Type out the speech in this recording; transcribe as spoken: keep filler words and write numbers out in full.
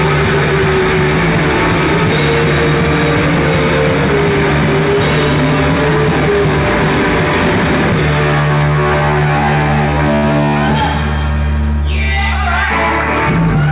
(no speech)